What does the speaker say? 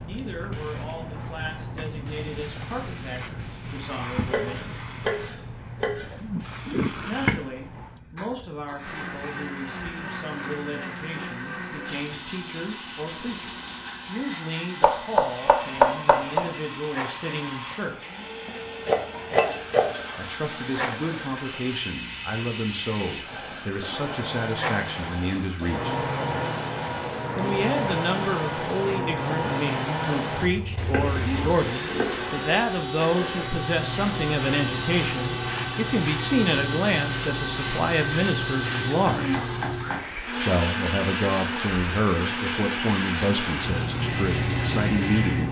Either were all the class designated as carpetbaggers who saw her living. Naturally, most of our people who received some little education became teachers or preachers. Usually the call came when the individual was sitting in church. I trust it is a good complication. I love them so. There is such a satisfaction when the end is reached. When we add the number of wholly ignorant men who preached or exhorted to that of those who possess something of an education, it can be seen at a glance that the supply of ministers is large. Well, we'll have a job clearing her if what Foreman Busby says is true. Exciting meeting.